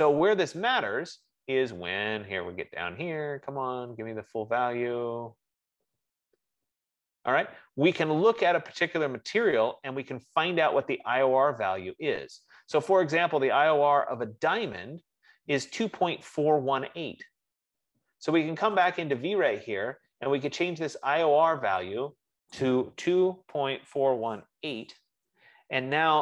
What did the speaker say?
So where this matters is when, here we get down here, come on, give me the full value. All right, we can look at a particular material and we can find out what the IOR value is. So for example, the IOR of a diamond is 2.418. So we can come back into V-Ray here and we could change this IOR value to 2.418. And now